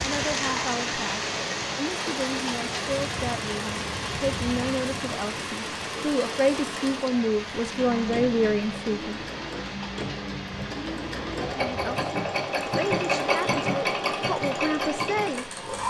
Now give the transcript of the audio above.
Another half-hour passed, and Mr. Dinsmore still sat reading, taking no notice of Elsie, who, afraid to speak or move, was growing very weary and sleepy. Elsie, when did she happen to it? What will Grandpa say?